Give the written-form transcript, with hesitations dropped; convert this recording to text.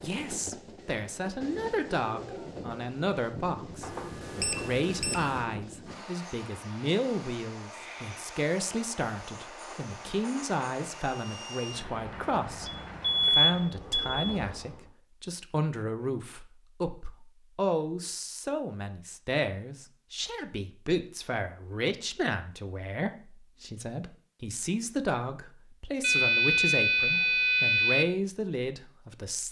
Yes, there sat another dog on another box, with great eyes as big as mill wheels. He had scarcely started when the king's eyes fell on a great white cross. He found a tiny attic just under a roof, up oh so many stairs. "Shabby boots for a rich man to wear," she said. He seized the dog, placed it on the witch's apron, and raised the lid of the